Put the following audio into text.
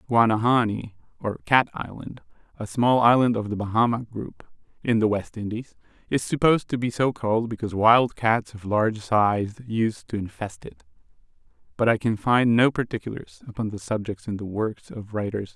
Guanahani, or Cat Island, a small island of the Bahama group in the West Indies, is supposed to be so called because wild cats of large size used to infest it. But I can find no particulars upon the subjects in the works of writers